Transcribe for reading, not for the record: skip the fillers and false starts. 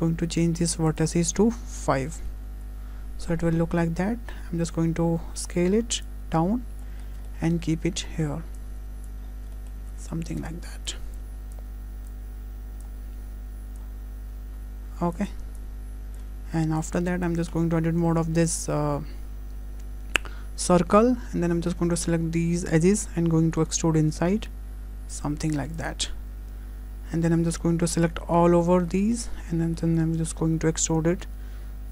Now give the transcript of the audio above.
going to change these vertices to 5, so it will look like that. I'm just going to scale it down and keep it here, something like that. Okay, and after that I'm just going to edit mode of this circle, and then I'm just going to select these edges and going to extrude inside, something like that. And then I'm just going to select all over these, and then I'm just going to extrude it